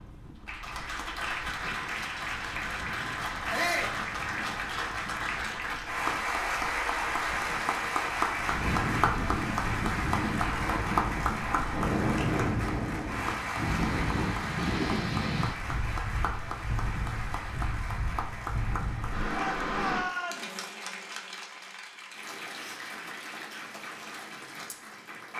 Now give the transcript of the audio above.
(no speech)